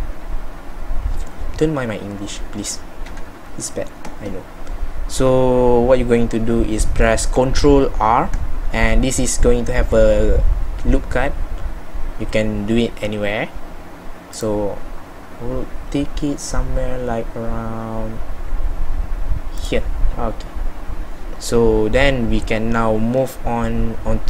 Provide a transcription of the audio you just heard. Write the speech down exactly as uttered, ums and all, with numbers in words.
Don't mind my English, please. It's bad, I know. So what you're going to do is press Control R, and this is going to have a loop cut. You can do it anywhere. So we'll take it somewhere like around here. Okay. So then we can now move on onto